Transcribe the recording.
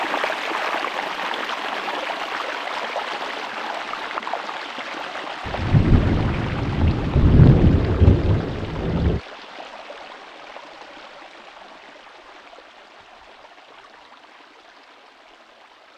(no speech)